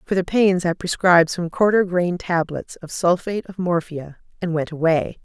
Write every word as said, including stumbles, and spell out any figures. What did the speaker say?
For the pains I prescribed some quarter-grain tablets of sulfate of morphia and went away.